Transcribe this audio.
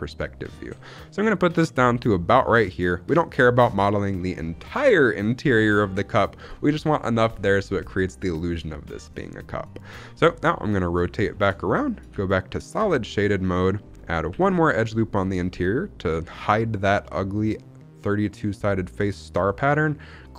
perspective view. So I'm going to put this down to about right here. We don't care about modeling the entire interior of the cup. We just want enough there so it creates the illusion of this being a cup. So now I'm going to rotate back around, go back to solid shaded mode, add one more edge loop on the interior to hide that ugly 32-sided face star pattern.